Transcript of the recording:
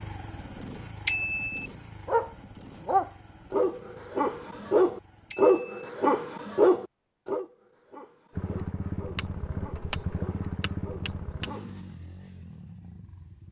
(no speech)